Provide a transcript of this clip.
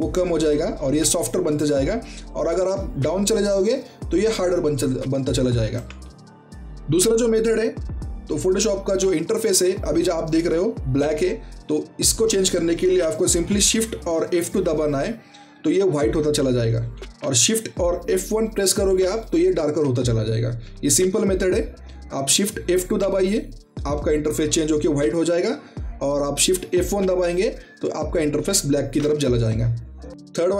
वो कम हो जाएगा और ये सॉफ्टर बनता जाएगा, और अगर आप डाउन चले जाओगे तो ये हार्डर बनता चला जाएगा। दूसरा जो मेथड है, तो फोटोशॉप का जो इंटरफेस है अभी जो आप देख रहे हो ब्लैक है, तो इसको चेंज करने के लिए आपको सिंपली शिफ्ट और F2 दबाना है, तो ये व्हाइट होता चला जाएगा, और शिफ्ट और F1 प्रेस करोगे आप तो ये डार्कर होता चला जाएगा। ये सिंपल मेथड है, आप शिफ्ट F2 दबाइए, आपका इंटरफेस चेंज होकर व्हाइट हो जाएगा, और आप शिफ्ट F1 दबाएंगे तो आपका इंटरफेस ब्लैक की तरफ चला जाएगा। थर्ड